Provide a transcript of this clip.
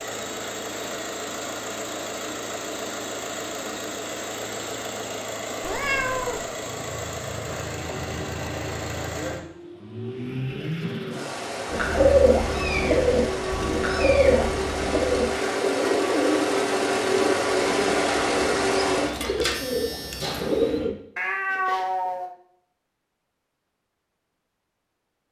(no speech)